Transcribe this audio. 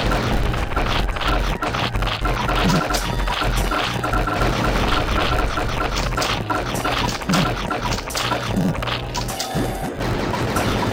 (no speech)